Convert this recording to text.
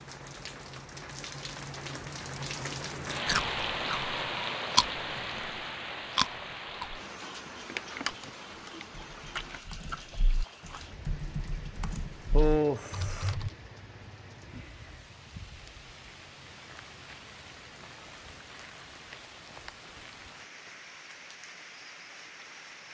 (no speech)